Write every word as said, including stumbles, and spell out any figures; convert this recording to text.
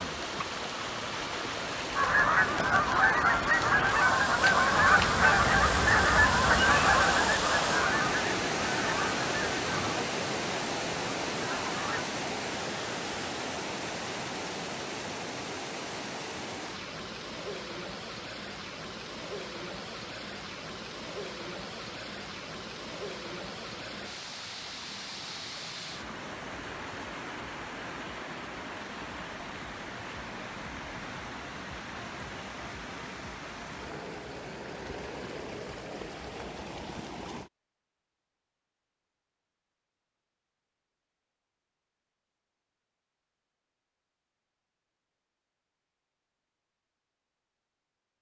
(no speech)